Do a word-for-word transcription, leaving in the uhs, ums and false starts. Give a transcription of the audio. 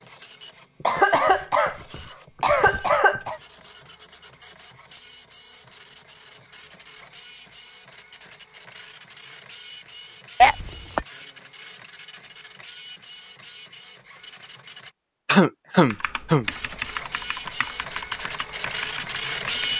(no speech)